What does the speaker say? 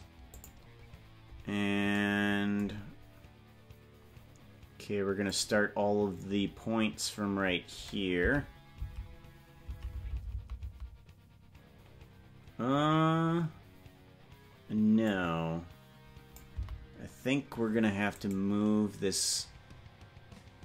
And okay, we're gonna start all of the points from right here. No. I think we're gonna have to move this